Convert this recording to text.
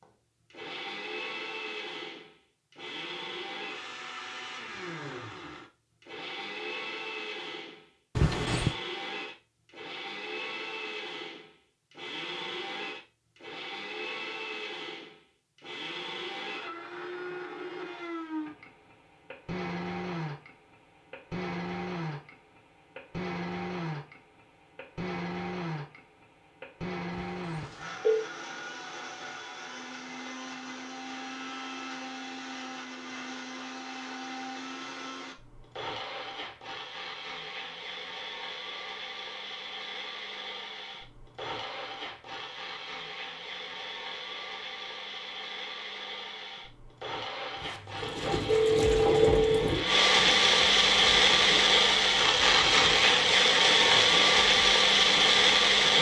(no speech)